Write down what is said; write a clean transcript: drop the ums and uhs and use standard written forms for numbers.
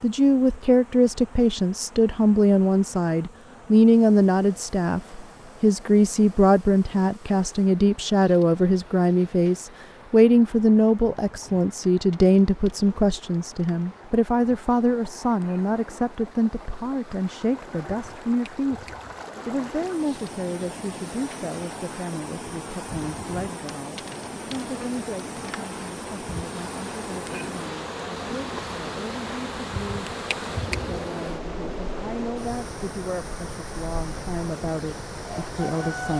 The Jew, with characteristic patience, stood humbly on one side, leaning on the knotted staff, his greasy, broad-brimmed hat casting a deep shadow over his grimy face, waiting for the noble excellency to deign to put some questions to him. But if either father or son will not accept it, then depart and shake the dust from your feet. It was very necessary that she should do so if the family was to be kept on its legs at all. Not that any breaks to come from the company of my uncle I know that, but you were a precious long time about it, it's the eldest son.